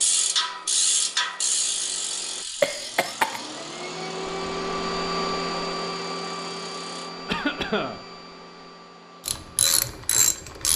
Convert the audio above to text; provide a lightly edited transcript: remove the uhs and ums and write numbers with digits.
(no speech)